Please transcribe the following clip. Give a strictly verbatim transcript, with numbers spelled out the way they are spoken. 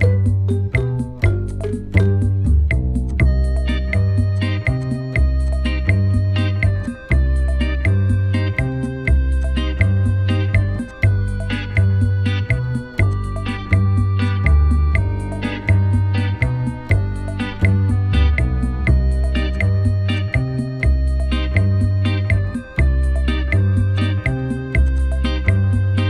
(no speech)